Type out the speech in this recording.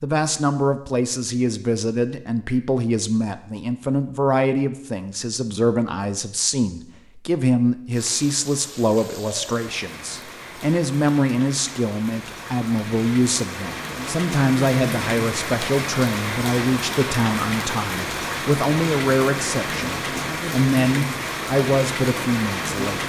The vast number of places he has visited and people he has met, and the infinite variety of things his observant eyes have seen, give him his ceaseless flow of illustrations, and his memory and his skill make admirable use of them. Sometimes I had to hire a special train, but I reached the town on time, with only a rare exception, and then I was but a few minutes late.